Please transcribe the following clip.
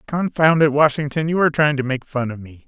Confound it, Washington, you are trying to make fun of me.